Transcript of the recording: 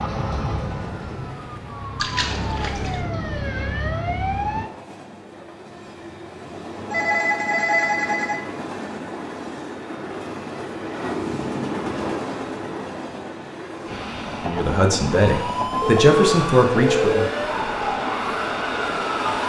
Near the Hudson Bay, the Jefferson Thorpe Reach River